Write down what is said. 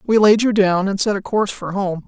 We laid you down and set a course for home.